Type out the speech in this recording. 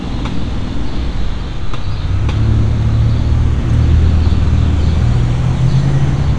(no speech)